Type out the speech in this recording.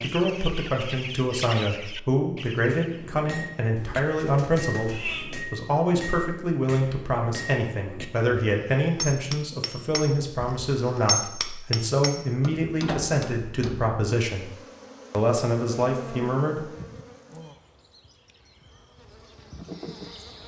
The girl put the question to Asaya, who, degraded, cunning, and entirely unprincipled, was always perfectly willing to promise anything, whether he had any intentions of fulfilling his promises or not, and so immediately assented to the proposition. The lesson of his life, he murmured.